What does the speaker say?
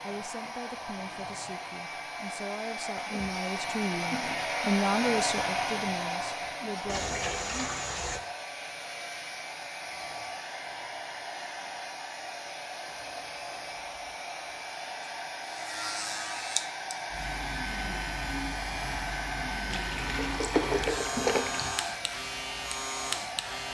I was sent by the Queen for to seek you, and so I have sought you marriage to you. And yonder is Sir Ector de Maris, your brother.